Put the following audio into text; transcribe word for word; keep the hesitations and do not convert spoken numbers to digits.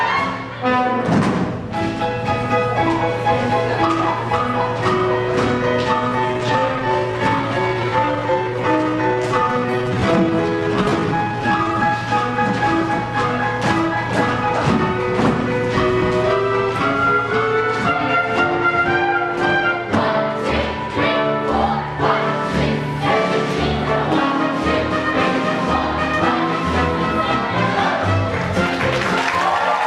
(no speech)